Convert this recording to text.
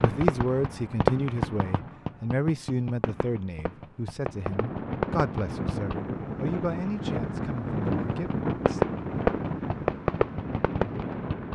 With these words he continued his way, and very soon met the third knave, who said to him, God bless you, sir. Are you by any chance coming from the market?